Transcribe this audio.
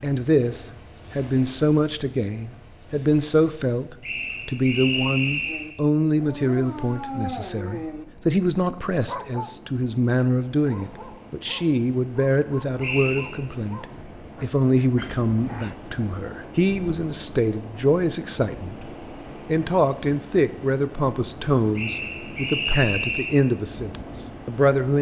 And this had been so much to gain, had been so felt to be the one only material point necessary, that he was not pressed as to his manner of doing it, but she would bear it without a word of complaint, if only he would come back to her. He was in a state of joyous excitement, and talked in thick, rather pompous tones, with a pant at the end of a sentence. A brother who